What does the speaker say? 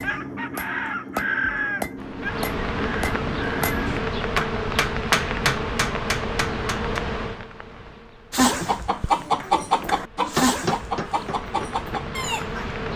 (no speech)